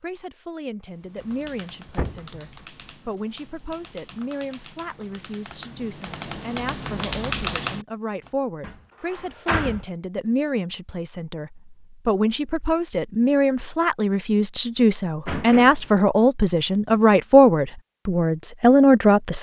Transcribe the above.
Grace had fully intended that Miriam should play center, but when she proposed it, Miriam flatly refused to do so and asked for her old position of right forward. Grace had fully intended that Miriam should play center, but when she proposed it, Miriam flatly refused to do so and asked for her old position of right forward. Afterwards, Eleanor dropped the